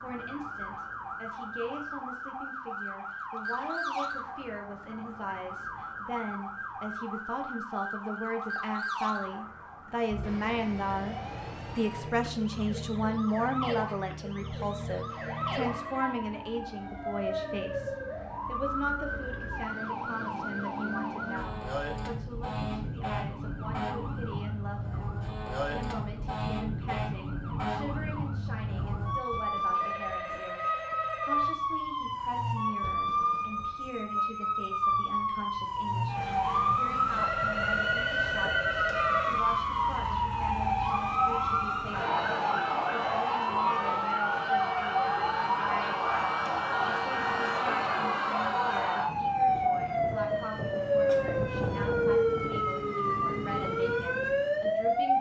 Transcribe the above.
For an instant, as he gazed on the sleeping figure, the wild look of fear was in his eyes; then, as he bethought himself of the words of Aunt Sally, "Thy is the man thar," the expression changed to one more malevolent and repulsive, transforming and aging the boyish face. It was not the food Cassandra had promised him that he wanted now, but to look into the eyes of one who would pity and love him. In a moment he came in panting, shivering and shining, and still wet about the hair and ears. Cautiously he pressed nearer and peered into the face of the unconscious Englishman, peering out from among the inky shadows to watch the spot where Cassandra had promised food should be placed upon him, his own longer, narrow-footed boots dragged behind. His face contracted from strained fear and eager joy. Black coffee before her, she now sat at the table eating cornbread and bacon, a drooping